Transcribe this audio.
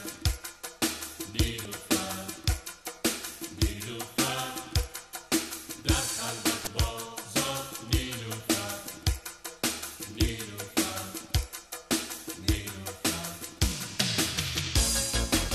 (no speech)